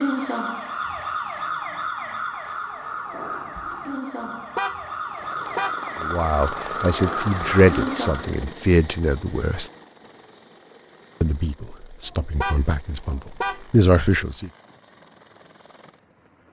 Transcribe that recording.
Tusa. Wow, I said he dreaded something and feared to know the worst. And the beagle, stopping to unpack his bundle. These are official secrets.